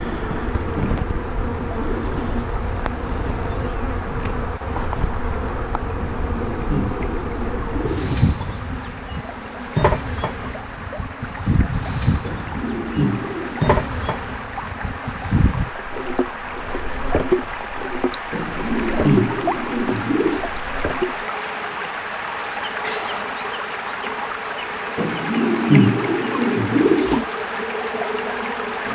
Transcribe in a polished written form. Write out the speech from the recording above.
(no speech)